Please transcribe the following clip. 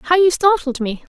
How you startled me.